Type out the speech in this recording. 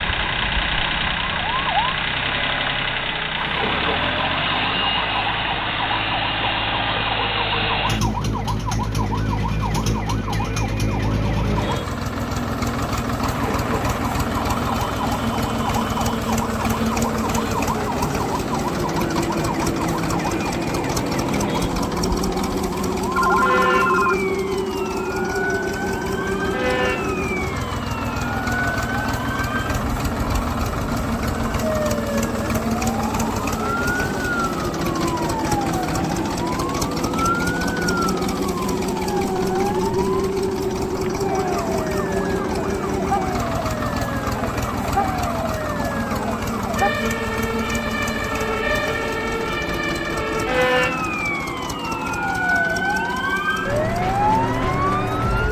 (no speech)